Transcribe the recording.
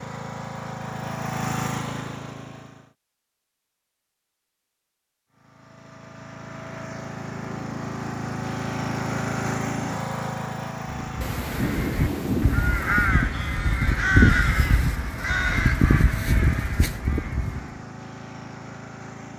(no speech)